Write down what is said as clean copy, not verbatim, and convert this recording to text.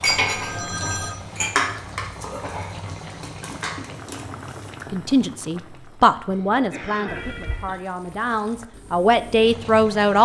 Contingency, but when one has planned a picnic party on the Downs, a wet day throws out